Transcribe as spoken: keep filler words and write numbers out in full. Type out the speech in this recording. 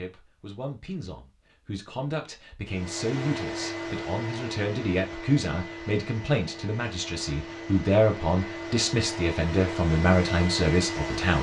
was one Pinzon, whose conduct became so ruthless that on his return to Dieppe, Cousin made complaint to the magistracy, who thereupon dismissed the offender from the maritime service of the town.